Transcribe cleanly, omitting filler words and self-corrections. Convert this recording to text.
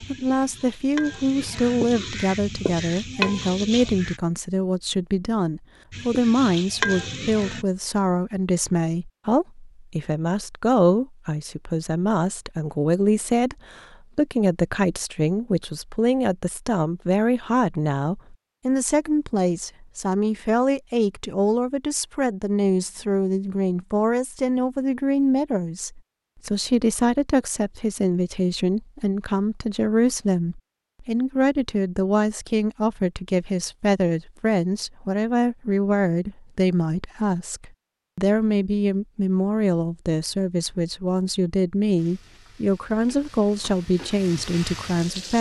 At last the few who still lived gathered together and held a meeting to consider what should be done, for their minds were filled with sorrow and dismay. "Well, if I must go, I suppose I must," Uncle Wiggily said, looking at the kite string, which was pulling at the stump very hard now. In the second place, Sammie fairly ached all over to spread the news through the Green Forest and over the Green Meadows. So she decided to accept his invitation and come to Jerusalem. In gratitude, the wise king offered to give his feathered friends whatever reward they might ask. "There may be a memorial of the service which once you did me. Your crowns of gold shall be changed into crowns of feathers.